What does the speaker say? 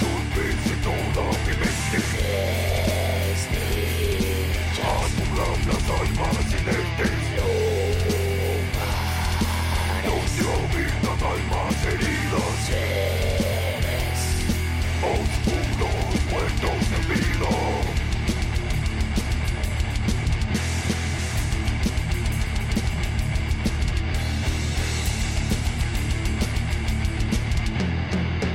(no speech)